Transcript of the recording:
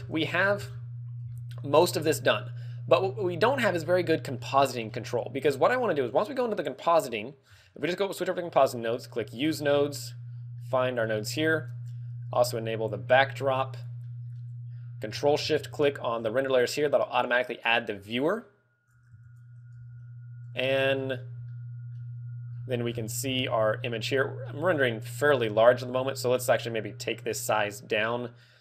we have most of this done. But what we don't have is very good compositing control, because what I want to do is once we go into the compositing, if we just go switch over to compositing nodes, click use nodes, find our nodes here, also enable the backdrop, control shift click on the render layers here, that'll automatically add the viewer, and then we can see our image here. I'm rendering fairly large at the moment, so let's actually maybe take this size down